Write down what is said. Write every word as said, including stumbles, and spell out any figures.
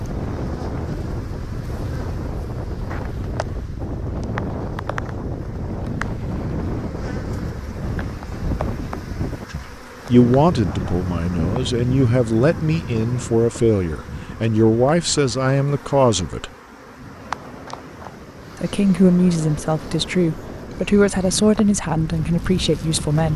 You wanted to pull my nose, and you have let me in for a failure, and your wife says I am the cause of it. A king who amuses himself, it is true, but who has had a sword in his hand and can appreciate useful men.